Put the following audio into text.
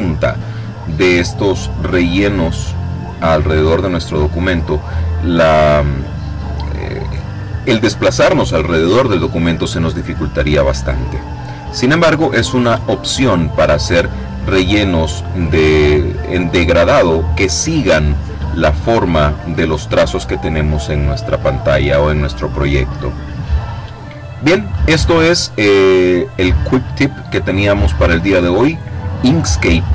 de estos rellenos alrededor de nuestro documento, el desplazarnos alrededor del documento se nos dificultaría bastante. Sin embargo, es una opción para hacer rellenos en degradado que sigan la forma de los trazos que tenemos en nuestra pantalla o en nuestro proyecto. Bien, esto es el quick tip que teníamos para el día de hoy. Inkscape